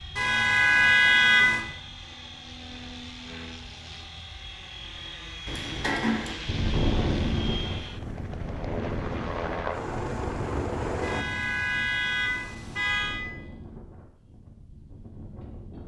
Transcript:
(no speech)